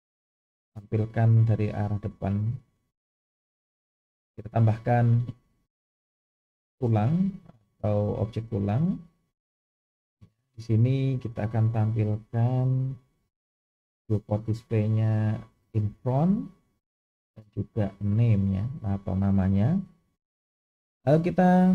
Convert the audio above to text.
tampilkan dari arah depan. Kita tambahkan tulang atau objek tulang. Di sini kita akan tampilkan viewport display-nya in front dan juga name-nya atau namanya. Lalu kita